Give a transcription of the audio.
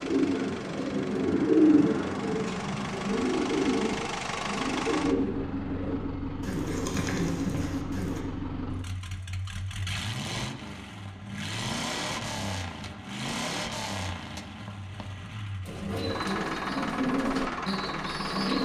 (no speech)